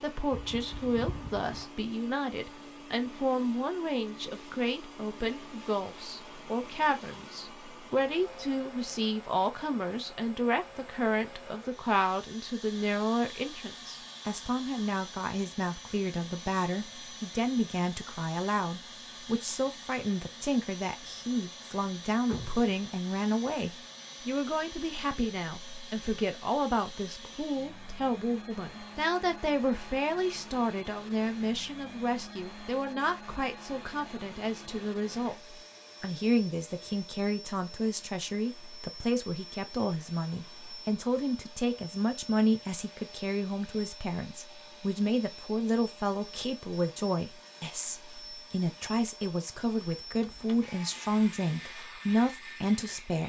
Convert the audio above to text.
The porters will thus be united, and form one range of great open gulfs, or caverns, ready to receive all comers, and direct the current of the crowd into the narrower entrance. As Tom had now got his mouth cleared of the batter, he then began to cry aloud, which so frightened the tinker that he flung down the pudding and ran away. "You are going to be happy now, and forget all about this cruel, terrible woman." Now that they were fairly started on their mission of rescue, they were not quite so confident as to the result. On hearing this, the king carried Tom to his treasury, the place where he kept all his money, and told him to take as much money as he could carry home to his parents, which made the poor little fellow caper with joy. Yes, in a trice it was covered with good food and strong drink, enough and to spare.